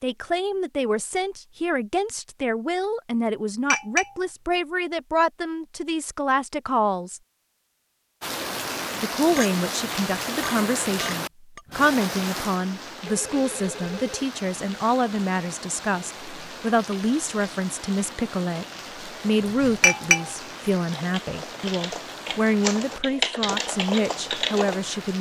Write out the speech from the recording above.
They claim that they were sent here against their will and that it was not reckless bravery that brought them to these scholastic halls. The cool way in which she conducted the conversation, commenting upon the school system, the teachers, and all other matters discussed, without the least reference to Miss Picolet, made Ruth, at least, feel unhappy. Wearing one of the pretty frocks in which, however, she could